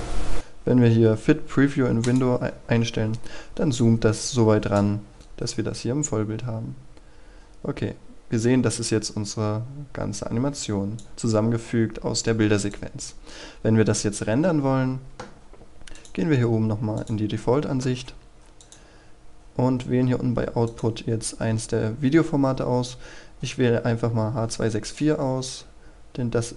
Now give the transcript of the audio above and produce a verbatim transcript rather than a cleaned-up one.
Wenn wir hier Fit Preview in Window einstellen, dann zoomt das so weit ran, dass wir das hier im Vollbild haben. Okay, wir sehen, das ist jetzt unsere ganze Animation, zusammengefügt aus der Bildersequenz. Wenn wir das jetzt rendern wollen, gehen wir hier oben nochmal in die Default-Ansicht und wählen hier unten bei Output jetzt eins der Videoformate aus. Ich wähle einfach mal H zwei sechs vier aus, denn das